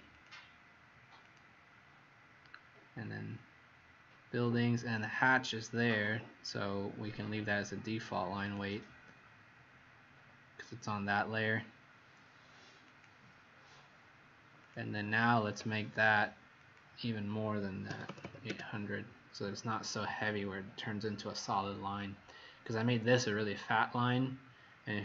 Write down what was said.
And then buildings, and the hatch is there, so we can leave that as a default line weight because it's on that layer. And then now let's make that even more than that, 800, so that it's not so heavy where it turns into a solid line, because I made this a really fat line, and